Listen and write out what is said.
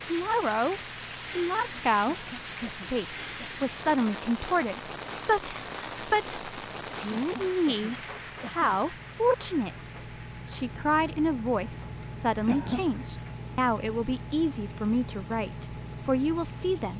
Tomorrow? To Moscow? Her face was suddenly contorted. But, dear me, how fortunate! She cried in a voice suddenly changed. Now it will be easy for me to write, for you will see them